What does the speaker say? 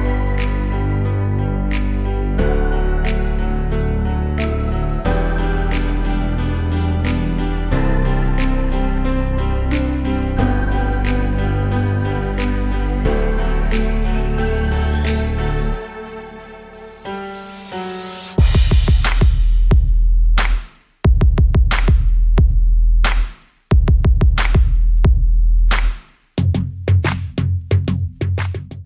(no speech)